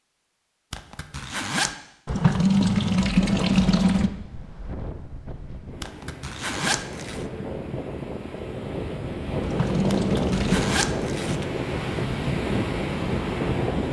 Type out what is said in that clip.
(no speech)